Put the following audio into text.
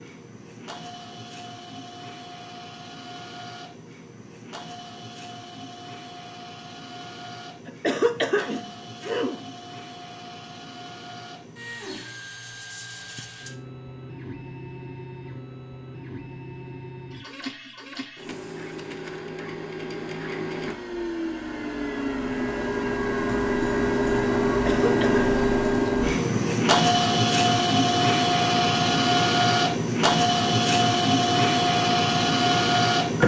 (no speech)